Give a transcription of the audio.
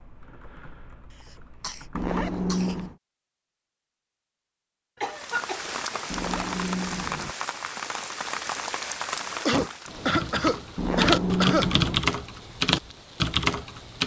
(no speech)